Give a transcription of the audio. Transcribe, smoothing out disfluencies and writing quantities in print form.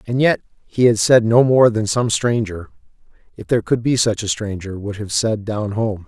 And yet he had said no more than some stranger, if there could be such a stranger, would have said down home.